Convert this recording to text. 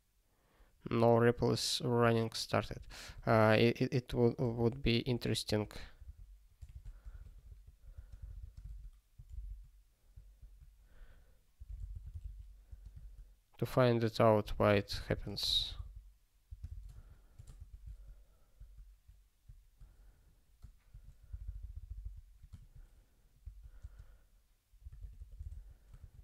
No ripple is running started. It would be interesting to find it out why it happens.